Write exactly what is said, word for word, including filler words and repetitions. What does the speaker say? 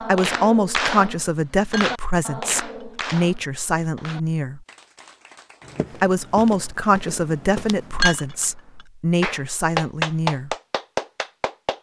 I was almost conscious of a definite presence, nature silently near. I was almost conscious of a definite presence, nature silently near.